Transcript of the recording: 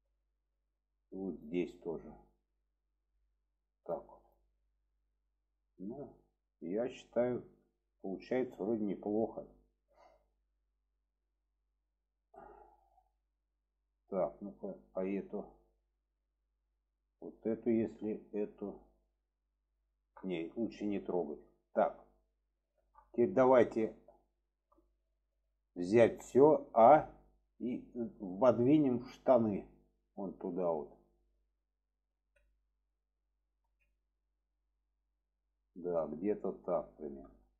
И вот здесь тоже. Так вот. Ну, я считаю, получается вроде неплохо. Так, ну-ка, а эту? Вот эту, если эту... Не, лучше не трогать. Так. Теперь давайте взять все, и подвинем в штаны. Вон туда вот. Да, где-то так примерно.